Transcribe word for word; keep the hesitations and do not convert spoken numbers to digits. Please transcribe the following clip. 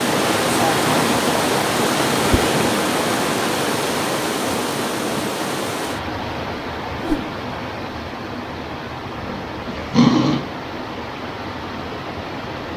(no speech)